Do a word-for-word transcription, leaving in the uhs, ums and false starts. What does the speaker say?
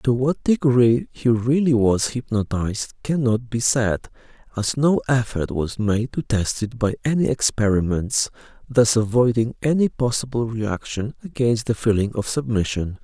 To what degree he really was hypnotized cannot be said, as no effort was made to test it by any experiments, thus avoiding any possible reaction against the feeling of submission.